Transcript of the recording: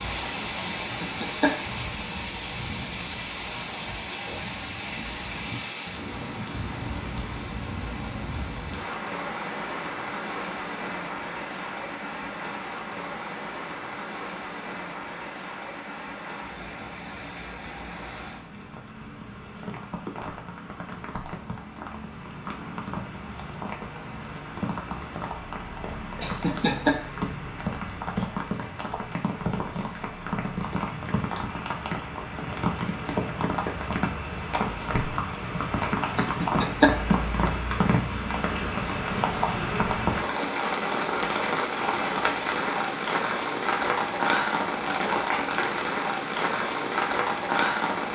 (no speech)